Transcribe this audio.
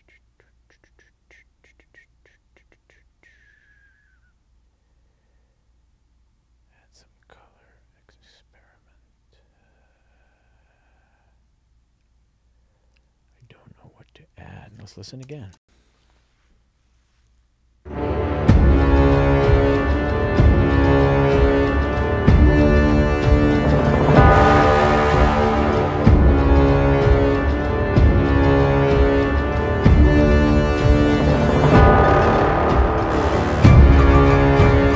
Add some color, experiment. I don't know what to add. Let's listen again.